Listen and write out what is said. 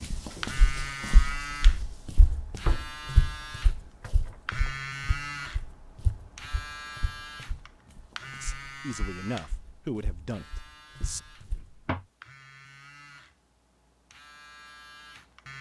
Easily enough, who would have done it?